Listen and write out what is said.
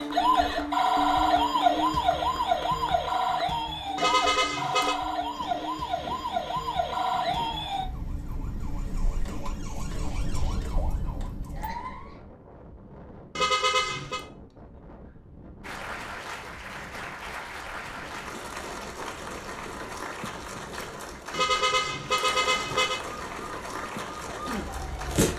(no speech)